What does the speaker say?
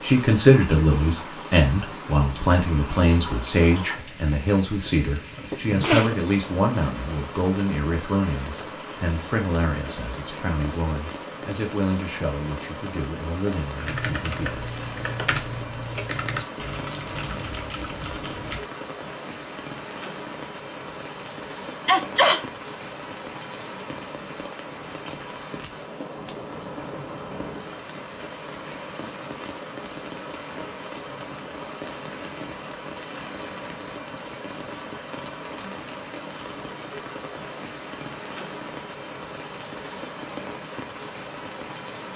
She considered the lilies, and, while planting the plains with sage and the hills with cedar, she has covered at least one mountain with golden erythroniums and fritillarias as its crowning glory, as if willing to show what she could do in the living room and computer.